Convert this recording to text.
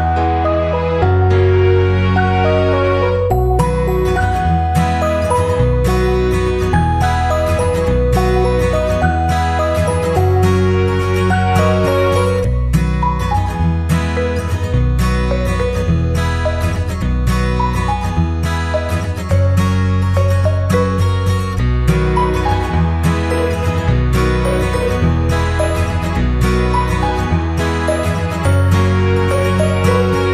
(no speech)